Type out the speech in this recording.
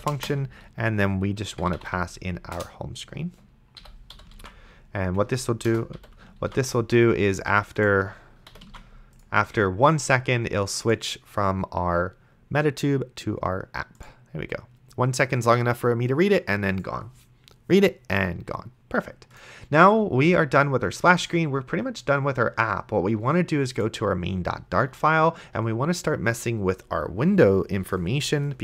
function, and then we just want to pass in our home screen. And what this will do is after 1 second, it'll switch from our MetaTube to our app. There we go. 1 second's long enough for me to read it and then gone. Read it and gone. Perfect. Now we are done with our splash screen. We're pretty much done with our app. What we want to do is go to our main.dart file, and we want to start messing with our window information,